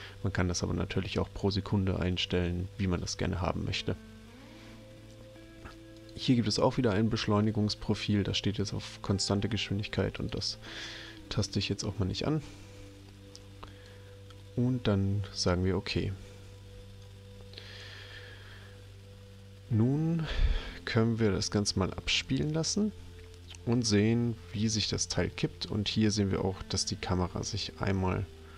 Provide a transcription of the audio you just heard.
Man kann das aber natürlich auch pro Sekunde einstellen, wie man das gerne haben möchte. Hier gibt es auch wieder ein Beschleunigungsprofil, das steht jetzt auf konstante Geschwindigkeit und das taste ich jetzt auch mal nicht an. Und dann sagen wir okay. Nun können wir das Ganze mal abspielen lassen und sehen, wie sich das Teil kippt. Und hier sehen wir auch, dass die Kamera sich einmal